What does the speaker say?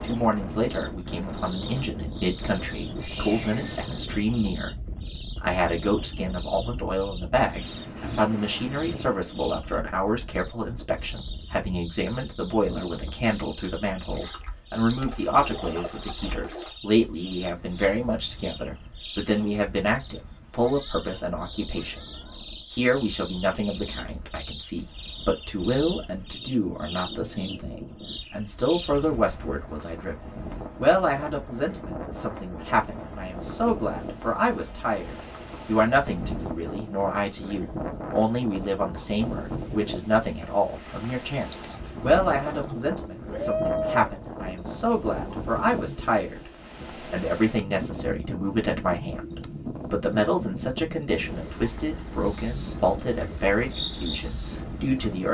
2 mornings later, we came upon an engine in mid-country, tools in it, and a stream near. I had a goat skin of almond oil in the bag, and found the machinery serviceable after an hour's careful inspection, having examined the boiler with a candle through the manhole, and removed the autoclaves of the heaters. Lately we have been very much together, but then we have been active, full of purpose and occupation. Here we shall be nothing of the kind, I can see, but to will and to do are not the same thing, and still further westward was I driven. Well, I had a presentiment that something would happen, and I am so glad, for I was tired. You are nothing to me, really, nor I to you. Only we live on the same earth, which is nothing at all, a mere chance. Well, I had a presentiment that something would happen, and I am so glad, for I was tired, and everything necessary to move it at my hand. But the metal's in such a condition of twisted, broken, faulted, and buried confusion, due to the